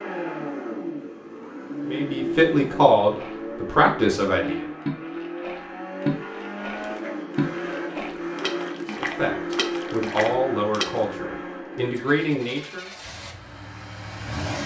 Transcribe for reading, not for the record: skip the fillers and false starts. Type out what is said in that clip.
may be fitly called the practice of ideas. Effect with all lower culture in degrading nature